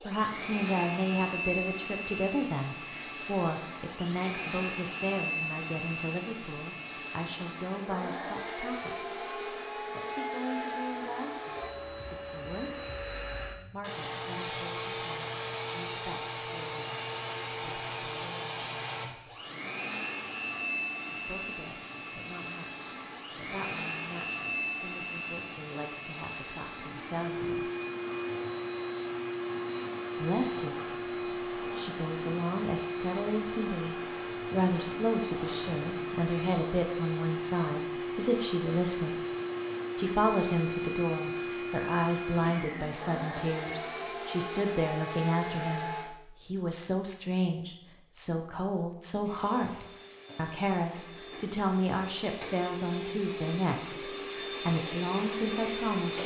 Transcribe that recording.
Perhaps he and I may have a bit of a trip together then, for if the Manx boat has sailed when I get into Liverpool, I shall go by a Scotch packet. What's he going to do in Glasgow? Is it for work? Margaret drank for a long time and felt curious. He spoke a bit, but not much. But that would be natural, for Mrs. Woodsley likes to have the talk to herself. Bless you. She goes along as steadily as can be, rather slow to be sure, and her head a bit on one side, as if she were listening. She followed him to the door, her eyes blinded by sudden tears. She stood there looking after him. He was so strange, so cold, so hard. Now Caris, to tell me our ship sails on Tuesday next, and it's long since I promised